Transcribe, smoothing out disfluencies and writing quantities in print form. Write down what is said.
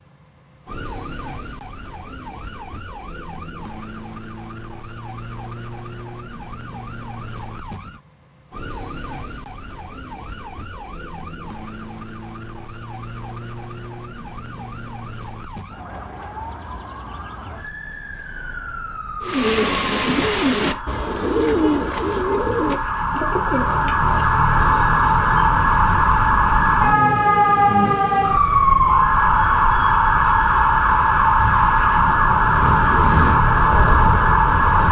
(no speech)